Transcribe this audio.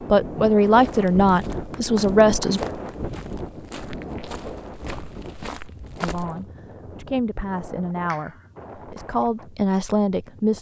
but whether he liked it or not, this was a rest as on, which came to pass in an hour. It's called in Icelandic